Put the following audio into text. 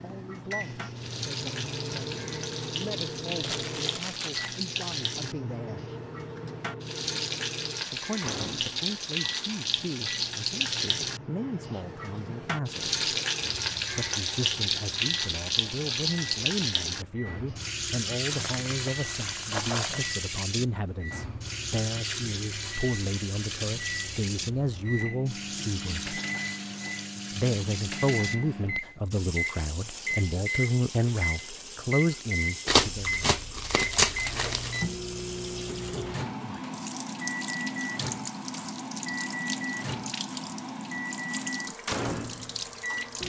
always long. Never told asshole inside something there. According to them, the place lays siege to, and thanks to, many small towns and castles. But resistance as we can offer will but inflame them to fury, and all the horrors of a sack will be inflicted upon the inhabitants. There she is, poor lady on the turret, gazing as usual, soothing. There was a forward movement of the little crowd, and Walter and Ralph closed in together.